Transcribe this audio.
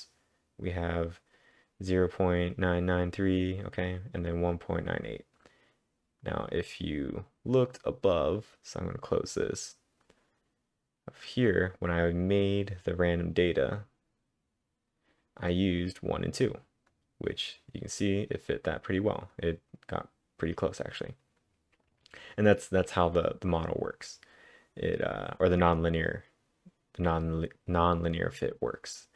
we have 0.993, okay, and then 1.98. Now, if you looked above, so I'm going to close this, up here, when I made the random data, I used 1 and 2, which you can see it fit that pretty well. It got pretty close, actually. And that's how the model works. It or the nonlinear fit works.